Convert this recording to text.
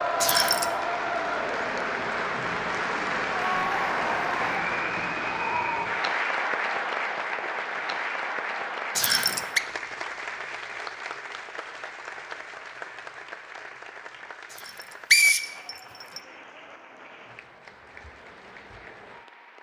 (no speech)